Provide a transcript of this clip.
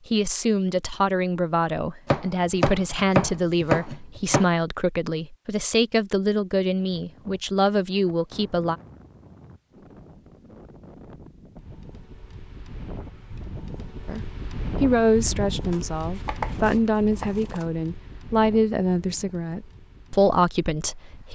He assumed a tottering bravado, and as he put his hand to the lever, he smiled crookedly. For the sake of the little good in me, which love of you will keep alive. He rose, stretched himself, buttoned on his heavy coat, and lighted another cigarette. Full occupant.